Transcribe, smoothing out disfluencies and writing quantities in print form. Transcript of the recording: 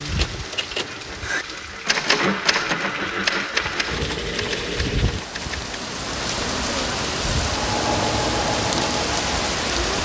(no speech)